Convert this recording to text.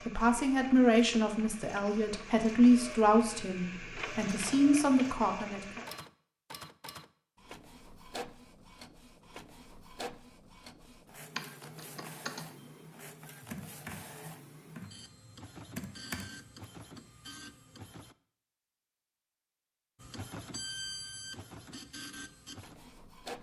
The passing admiration of Mr. Elliot had at least roused him, and the scenes on the corner had